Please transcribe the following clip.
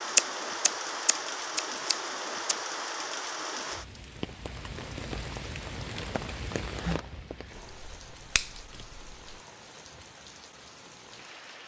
(no speech)